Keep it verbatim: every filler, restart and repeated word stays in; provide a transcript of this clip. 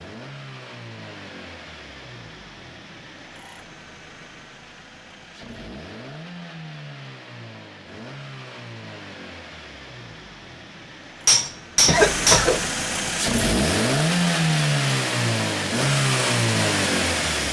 (no speech)